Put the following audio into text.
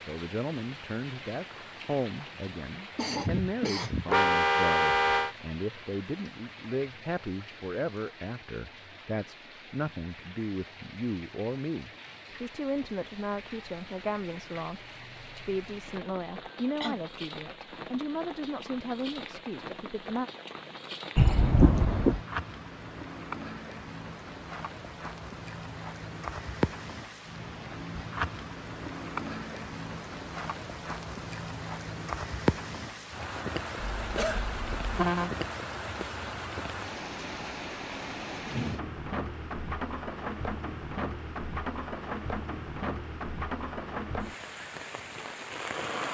So the gentleman turned back home again and married the farmer's daughter. And if they didn't live happy forever after, that's nothing to do with you or me. She's too intimate with Mariquita and her gambling salon to be a decent lawyer. You know I love Juliet, and your mother does not seem to have any excuse to forbid the marriage.